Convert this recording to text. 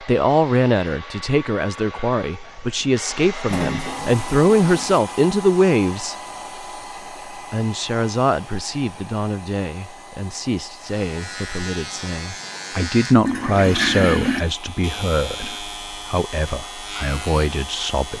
They all ran at her to take her as their quarry, but she escaped from them, and throwing herself into the waves. And Shahrazad perceived the dawn of day, and ceased saying her permitted say. I did not cry so as to be heard. However, I avoided sobbing.